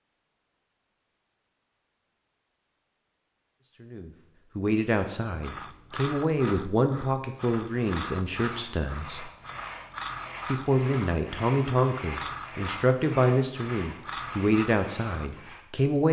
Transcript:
Mr. Newt, who waited outside, came away with one pocketful of rings and shirt studs. Before midnight, Tommy Tonker, instructed by Mr. Newt, who waited outside, came away